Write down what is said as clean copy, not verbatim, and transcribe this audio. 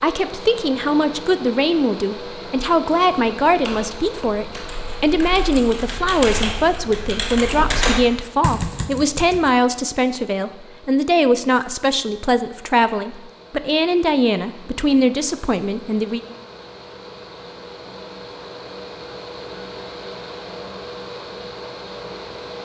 I kept thinking how much good the rain will do, and how glad my garden must be for it, and imagining what the flowers and buds would think when the drops began to fall. It was 10 miles to Spencervale, and the day was not especially pleasant for traveling. But Anne and Diana, between their disappointment and the